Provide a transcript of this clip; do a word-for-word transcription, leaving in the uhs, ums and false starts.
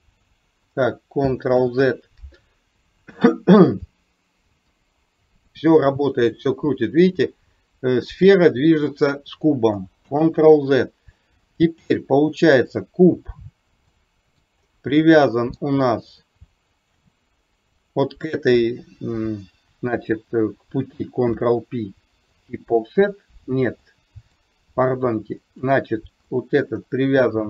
Так, контрол-зет. Все работает, все крутит. Видите, сфера движется с кубом. контрол-зет. Теперь получается, куб привязан у нас вот к этой, значит, к пути контрол-пи и offset. Нет, пардоньте, значит, вот этот привязан